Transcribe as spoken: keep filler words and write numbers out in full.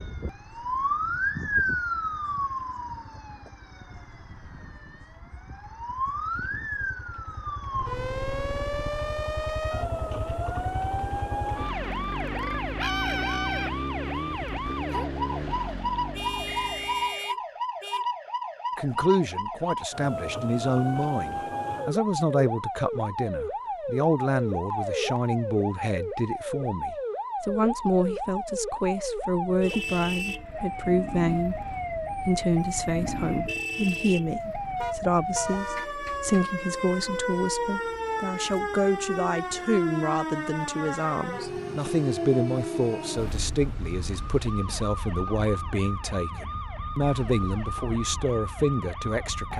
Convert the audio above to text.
Conclusion quite established in his own mind. As I was not able to cut my dinner, the old landlord with a shining bald head did it for me. So once more he felt his quest for a worthy bride had proved vain, and turned his face home. "Then hear me," said Arbaces, sinking his voice into a whisper. "Thou shalt go to thy tomb rather than to his arms." Nothing has been in my thoughts so distinctly as his putting himself in the way of being taken. I'm out of England before you stir a finger to extricate